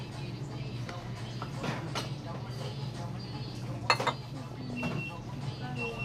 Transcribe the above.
(no speech)